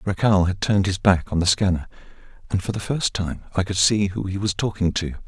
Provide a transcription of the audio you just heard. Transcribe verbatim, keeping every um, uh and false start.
Rakhal had turned his back on the scanner, and for the first time I could see who he was talking to.